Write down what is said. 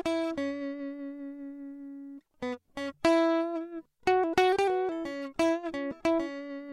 (no speech)